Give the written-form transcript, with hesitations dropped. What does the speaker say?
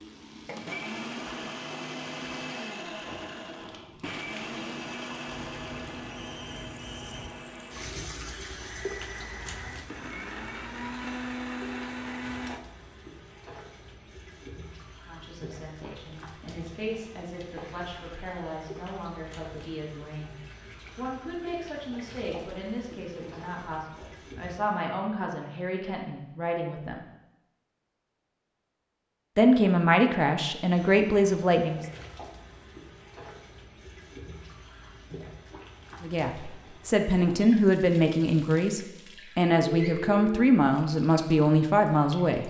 Conscious of sensation, and his face, as if the flesh were paralyzed, no longer felt the beat of Marine. One could make such a mistake, but in this case it was not possible. I saw my own cousin, Harry Kenton, riding with them. Then came a mighty crash and a great blaze of lightning. Yeah, said Pennington, who had been making inquiries. And as we have come 3 miles, it must be only 5 miles away.